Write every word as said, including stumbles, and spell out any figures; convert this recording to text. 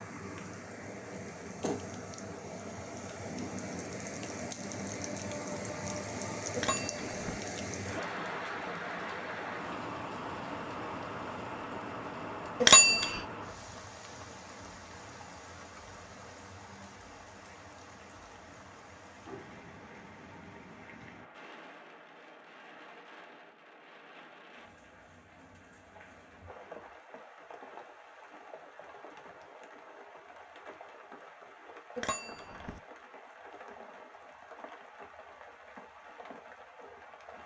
(no speech)